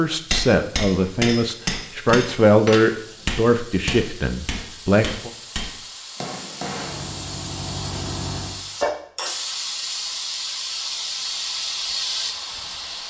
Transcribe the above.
First set of the famous Schwarzwälder Dorfgeschichten, Black